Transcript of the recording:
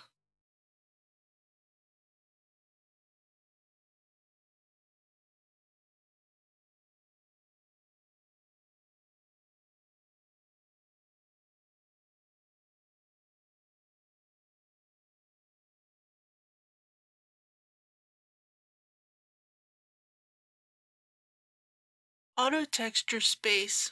Auto texture space.